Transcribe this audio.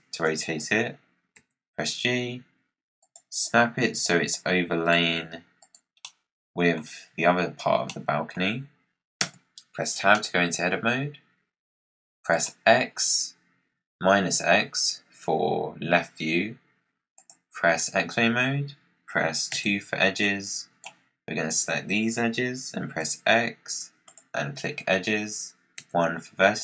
to rotate it, press G, snap it so it's overlaying with the other part of the balcony. Press Tab to go into edit mode. Press X, -X for left view. Press X-ray mode. Press 2 for edges. We're going to select these edges and press X and click edges. 1 for vertex.